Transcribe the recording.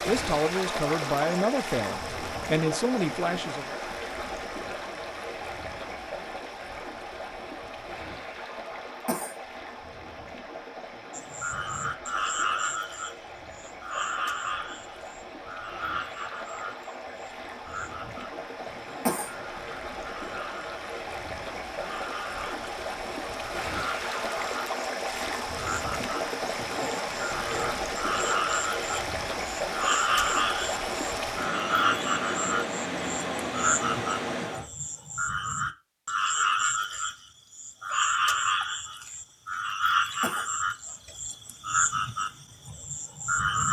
This color is covered by another fan, and in so many flashes of...